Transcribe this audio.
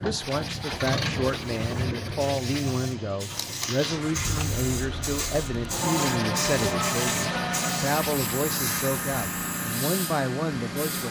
Chris watched the fat, short man and the tall, lean one go, resolution and anger still evident even in the set of his shoulders. A babble of voices broke out, and one by one the boys were